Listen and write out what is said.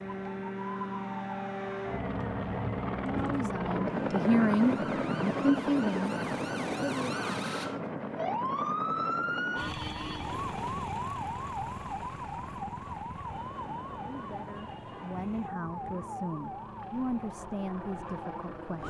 Designed to hearing, you can feel them. When and how to assume you understand these difficult questions.